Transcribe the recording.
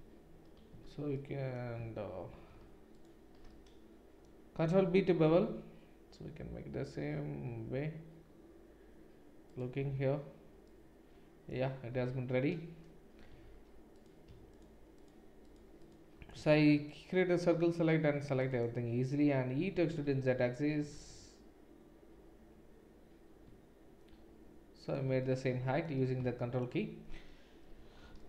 So you can Control B to bevel, so we can make the same way. Looking here, yeah, it has been ready. So I create a circle select and select everything easily, and E to extrude in Z axis. So I made the same height using the control key.